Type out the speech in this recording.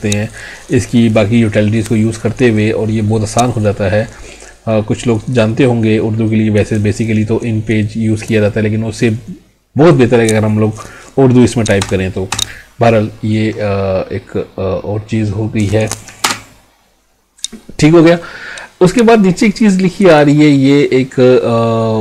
हैं इसकी बाकी यूटिलिटीज़ को यूज़ करते हुए, और ये बहुत आसान हो जाता है। कुछ लोग जानते होंगे उर्दू के लिए वैसे बेसिकली तो इन पेज यूज़ किया जाता है, लेकिन उससे बहुत बेहतर है अगर हम लोग उर्दू इसमें टाइप करें। तो बहरहाल ये एक और चीज़ हो गई है, ठीक हो गया। उसके बाद नीचे एक चीज़ लिखी आ रही है, ये एक